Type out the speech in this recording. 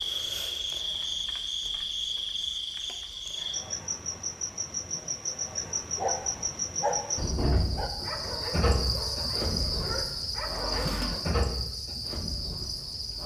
(no speech)